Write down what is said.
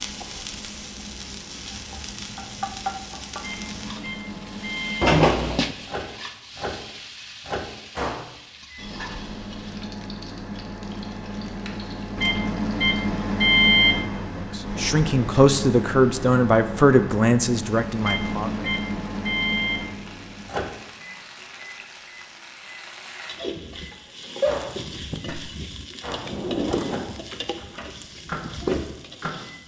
Shrinking close to the curbstone by furtive glances directing my progress.